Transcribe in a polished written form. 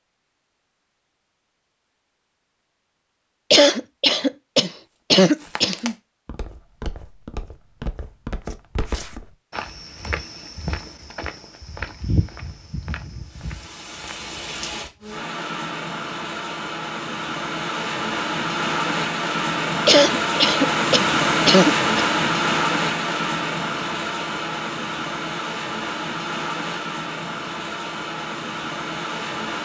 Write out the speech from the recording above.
(no speech)